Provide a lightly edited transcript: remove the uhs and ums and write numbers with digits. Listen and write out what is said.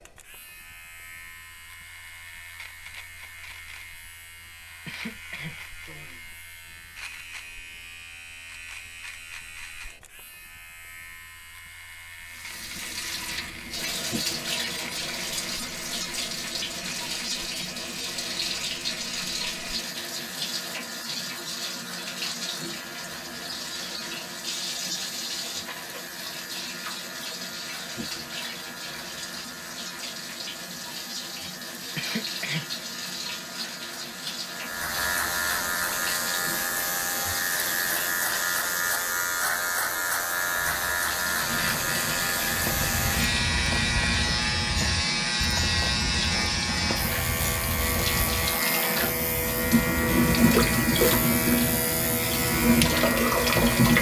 (no speech)